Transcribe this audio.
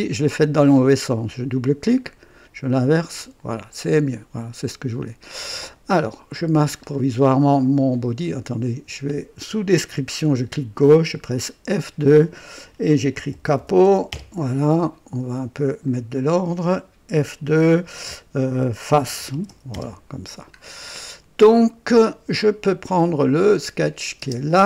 Je l'ai faite dans le mauvais sens. Je double-clique, je l'inverse, voilà, c'est mieux. Voilà, c'est ce que je voulais. Alors, je masque provisoirement mon body. Attendez, je vais sous description, je clique gauche, je presse F2 et j'écris capot. Voilà, on va un peu mettre de l'ordre. F2, face. Voilà, comme ça. Donc, je peux prendre le sketch qui est là.